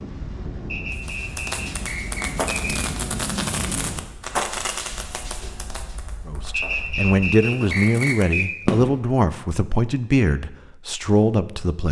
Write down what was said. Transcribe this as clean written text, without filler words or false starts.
And when dinner was nearly ready, a little dwarf with a pointed beard strolled up to the place.